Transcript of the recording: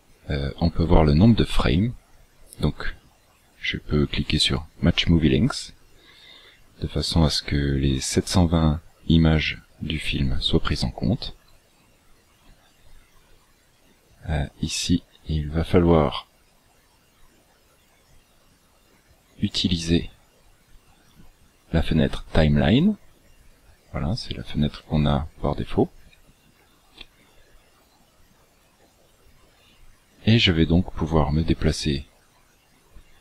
on peut voir le nombre de frames. Donc je peux cliquer sur Match Movie Length de façon à ce que les 720 images du film soient prises en compte. Ici, il va falloir utiliser la fenêtre Timeline. Voilà, c'est la fenêtre qu'on a par défaut. Et je vais donc pouvoir me déplacer